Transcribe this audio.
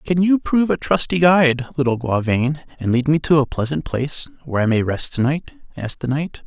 Can you prove a trusty guide, little Gauvain, and lead me to a pleasant place where I may rest tonight? Asked the knight.